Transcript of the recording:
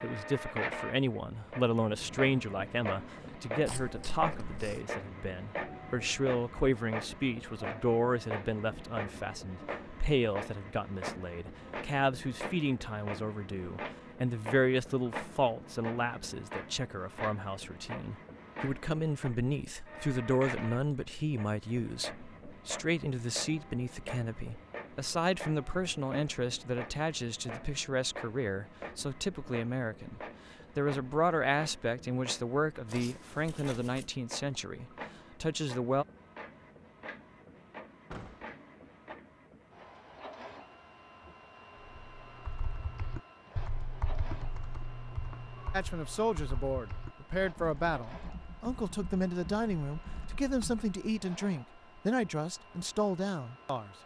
It was difficult for anyone, let alone a stranger like Emma, to get her to talk of the days that had been. Her shrill, quavering speech was of doors that had been left unfastened, pails that had got mislaid, calves whose feeding time was overdue, and the various little faults and lapses that checker a farmhouse routine. He would come in from beneath, through the door that none but he might use, straight into the seat beneath the canopy. Aside from the personal interest that attaches to the picturesque career, so typically American, there is a broader aspect in which the work of the Franklin of the 19th century touches the well. Detachment of soldiers aboard, prepared for a battle. Uncle took them into the dining room to give them something to eat and drink. Then I dressed and stole down.